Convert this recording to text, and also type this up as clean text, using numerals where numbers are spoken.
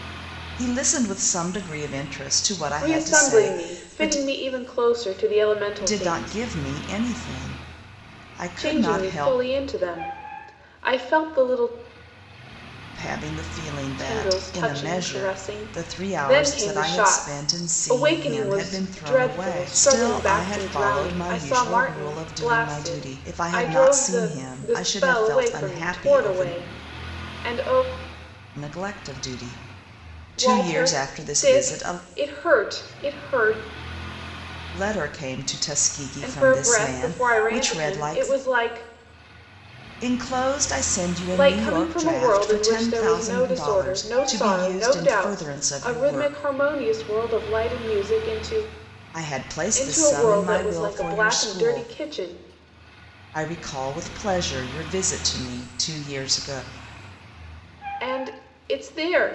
He listened with some degree of interest to what I had to say, me, fitting me even closer to the elemental did not give me anything. I could not help fully into them. I felt the little having the feeling that, in a measure, the 3 hours that I had spent in seeing him had been thrown away. Still, I had followed my usual rule of doing my duty. If I had not seen him, I should have felt unhappy over neglect of duty. 2 years after this visit, a letter came to Tuskegee from this man, which read like, "Enclosed, I send you a New York draft for $10,000 to be used in furtherance of your work." A rhythmic, harmonious world of light and music I had placed this sum in my will for your school. I recall with pleasure your visit to me 2 years ago. And it's there.